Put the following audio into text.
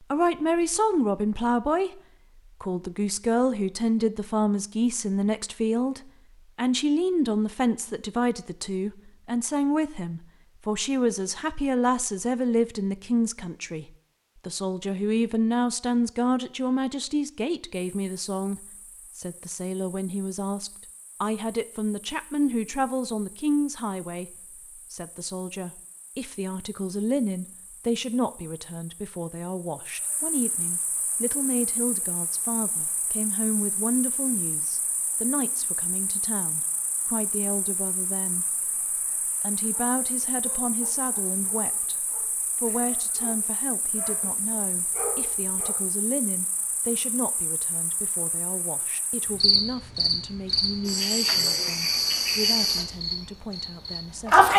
"A right merry song, Robin Ploughboy," called the goose girl who tended the farmer's geese in the next field, and she leaned on the fence that divided the two and sang with him, for she was as happy a lass as ever lived in the king's country. "The soldier who even now stands guard at your majesty's gate gave me the song," said the sailor when he was asked. "I had it from the chapman who travels on the king's highway," said the soldier. "If the articles are linen, they should not be returned before they are washed." One evening, little maid Hildegard's father came home with wonderful news. The knights were coming to town, cried the elder brother then, and he bowed his head upon his saddle and wept, for where to turn for help he did not know. "If the articles are linen, they should not be returned before they are washed. It will be enough then to make an enumeration of them, without intending to point out their necessity."